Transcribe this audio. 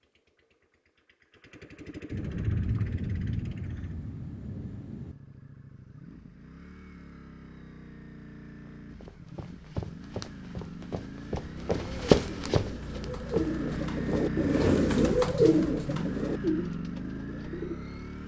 (no speech)